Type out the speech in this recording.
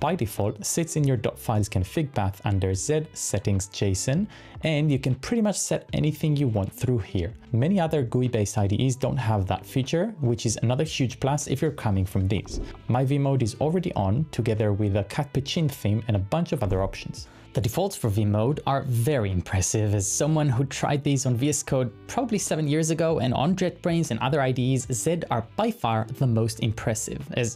by default sits in your .files config path under Z settings JSON, and you can pretty much set anything you want through here. Many other GUI-based IDEs don't have that feature, which is another huge plus if you're coming from these. My vMode is already on, together with a Katpechin theme and a bunch of other options. The defaults for vMode are very impressive. As someone who tried these on VS Code probably 7 years ago and on JetBrains and other IDEs, Z are by far the most impressive, as